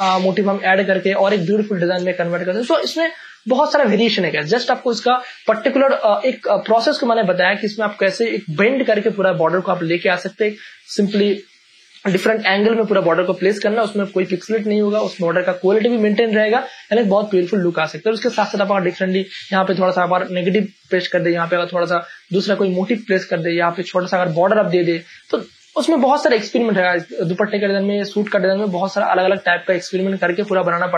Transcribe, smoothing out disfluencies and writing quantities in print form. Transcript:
Motive हम add करके और एक ब्यूटीफुल डिजाइन में कन्वर्ट करते हैं। सो इसमें बहुत सारा वेरिएशन है। जस्ट आपको इसका पर्टिकुलर एक प्रोसेस को मैंने बताया कि इसमें आप कैसे एक बेंड करके पूरा बॉर्डर को आप लेके आ सकते हैं। सिंपली डिफरेंट एंगल में पूरा बॉर्डर को प्लेस करना, उसमें कोई पिक्सलेट नहीं होगा, उस बॉर्डर का क्वालिटी भी मेंटेन रहेगा, यानी बहुत ब्यूटीफुल लुक आ सकता है। उसके साथ साथ आप डिफरेंटली यहाँ पे थोड़ा सा आप नेगेटिव प्लेस कर दे, यहाँ पे अगर थोड़ा सा दूसरा कोई मोटिव प्लेस कर दे, यहाँ पे छोटा सा अगर बॉर्डर आप दे दे, तो उसमें बहुत सारा एक्सपेरिमेंट है। दुपट्टे के डिजाइन में, सूट का डिजाइन में बहुत सारा अलग अलग टाइप का एक्सपेरिमेंट करके पूरा बनाना